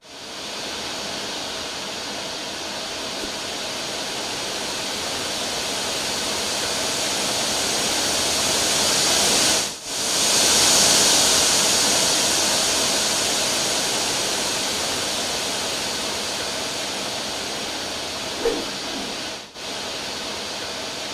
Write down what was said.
(no speech)